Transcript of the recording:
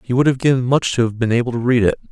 He would have given much to have been able to read it.